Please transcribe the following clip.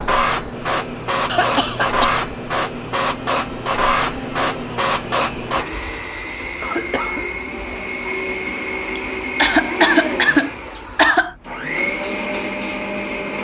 (no speech)